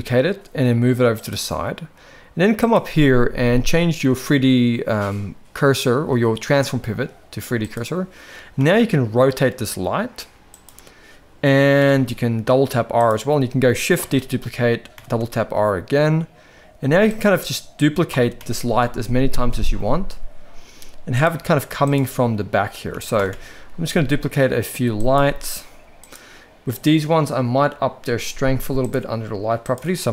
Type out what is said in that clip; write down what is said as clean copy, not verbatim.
duplicate it and then move it over to the side. And then come up here and change your 3D cursor or your transform pivot to 3D cursor. Now you can rotate this light, and you can double tap R as well, and you can go Shift D to duplicate, double tap R again. And now you can kind of just duplicate this light as many times as you want and have it kind of coming from the back here. So I'm just going to duplicate a few lights. With these ones, I might up their strength a little bit under the light properties. So